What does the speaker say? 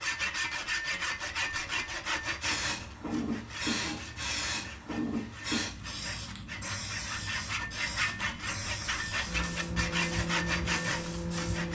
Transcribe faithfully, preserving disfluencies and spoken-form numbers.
(no speech)